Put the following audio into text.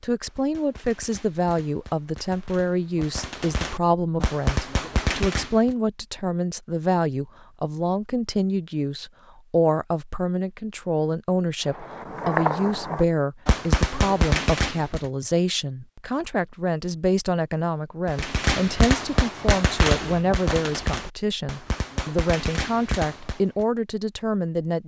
To explain what fixes the value of the temporary use is the problem of rent. To explain what determines the value of long-continued use or of permanent control and ownership of a use bearer is the problem of capitalization. Contract rent is based on economic rent and tends to conform to it whenever there is competition. The renting contract, in order to determine the net